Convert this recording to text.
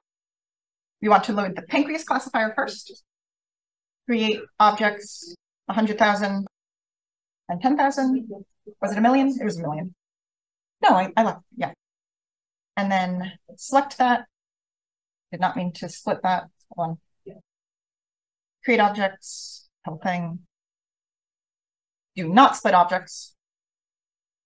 We want to load the pancreas classifier first. Create objects 100,000 and 10,000. Was it 1 million? It was 1 million. No, I left. Yeah. And then select that. Did not mean to split that. Hold on. Create objects, whole thing. Do not split objects.